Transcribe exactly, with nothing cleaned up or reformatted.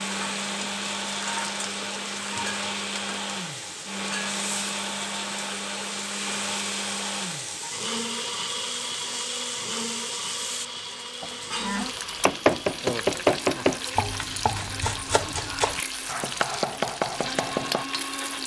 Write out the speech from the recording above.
(no speech)